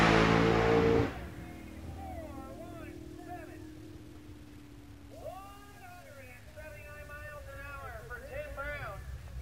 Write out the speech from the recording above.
(no speech)